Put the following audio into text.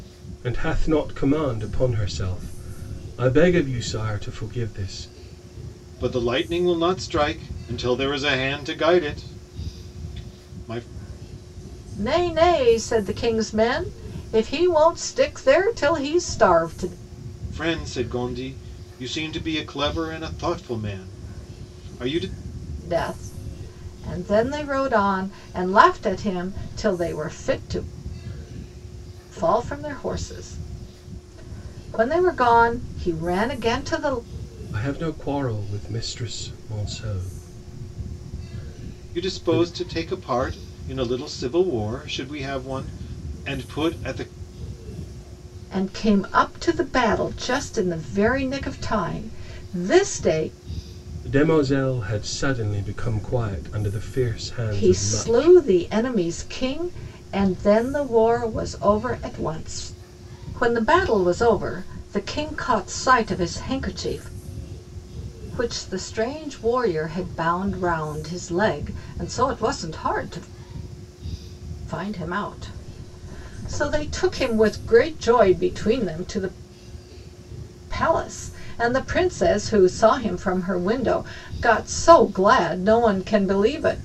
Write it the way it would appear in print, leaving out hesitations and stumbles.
and hath not command upon herself. I beg of you, sire, to forgive this. But the lightning will not strike until there is a hand to guide it. Nay, nay, said the king's men, if he won't stick there till he's starved. Friend, said Gondy, you seem to be a clever and a thoughtful man. Are you to death? And then they rode on and laughed at him till they were fit to fall from their horses. When they were gone, he ran again to the... I have no quarrel with Mistress Monceux. You disposed to take a part in a little civil war, should we have one, and put at the... and came up to the battle just in the very nick of time. This day... The demoiselle had suddenly become quiet under the fierce hands of Much. He slew the enemy's king, and then the war was over at once. When the battle was over, the king caught sight of his handkerchief, which the strange warrior had bound round his leg, and so it wasn't hard to find him out. So they took him with great joy between them to the palace, and the princess, who saw him from her window, got so glad no one can believe it.